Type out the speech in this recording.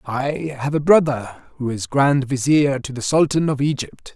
I have a brother who is Grand Vizier to the Sultan of Egypt.